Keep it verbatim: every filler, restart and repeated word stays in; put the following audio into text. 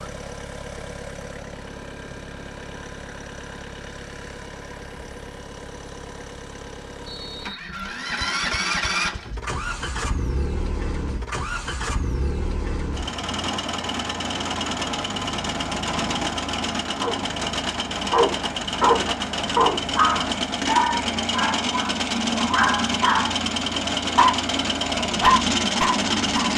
(no speech)